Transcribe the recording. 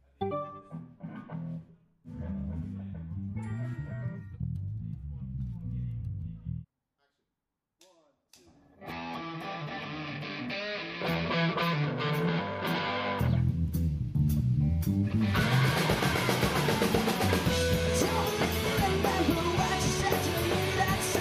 (no speech)